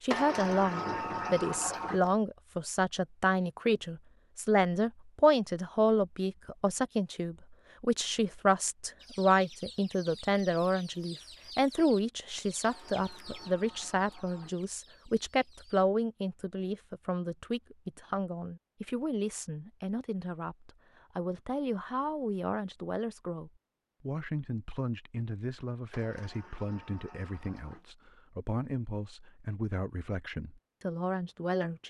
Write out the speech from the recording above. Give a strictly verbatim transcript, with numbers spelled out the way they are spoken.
She had a long, that is, long for such a tiny creature, slender, pointed hollow beak or sucking tube, which she thrust right into the tender orange leaf, and through which she sucked up the rich sap or juice which kept flowing into the leaf from the twig it hung on. If you will listen and not interrupt, I will tell you how we orange dwellers grow. Washington plunged into this love affair as he plunged into everything else, upon impulse and without reflection. Little orange dweller